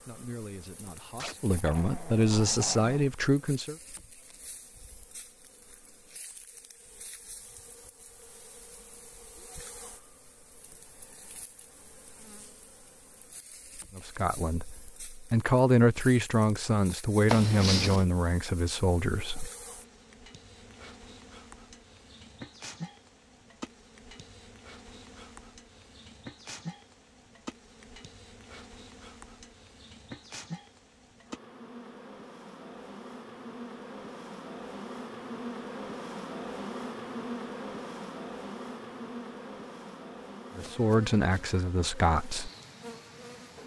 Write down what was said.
Not merely is it not hostile to government, but it is a society of true concern. Of Scotland, and called in her 3 strong sons to wait on him and join the ranks of his soldiers. The swords and axes of the Scots.